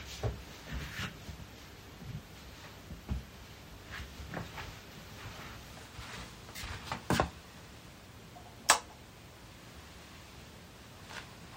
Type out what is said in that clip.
(no speech)